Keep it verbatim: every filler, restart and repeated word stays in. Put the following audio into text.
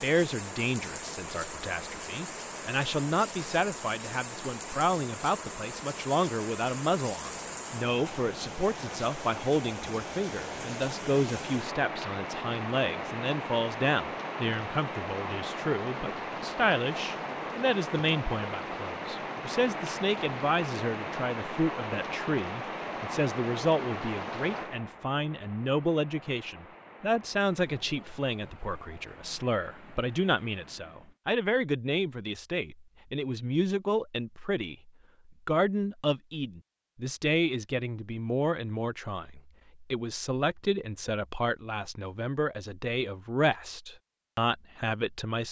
Bears are dangerous since our catastrophe, and I shall not be satisfied to have this one prowling about the place much longer without a muzzle on. No, for it supports itself by holding to her finger, and thus goes a few steps on its hind legs, and then falls down. They are uncomfortable, it is true, but stylish, and that is the main point about clothes. She says the snake advises her to try the fruit of that tree, and says the result will be a great and fine and noble education. That sounds like a cheap fling at the poor creature, a slur, but I do not mean it so. I had a very good name for the estate, and it was musical and pretty. Garden of Eden. This day is getting to be more and more trying. It was selected and set apart last November as a day of rest, not have it to myself.